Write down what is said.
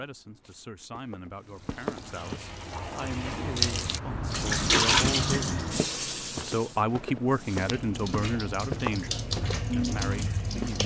reticence to Sir Simon about your parents, Alice. I am irresponsible for the whole business. So I will keep working at it until Bernard is out of danger. Get married.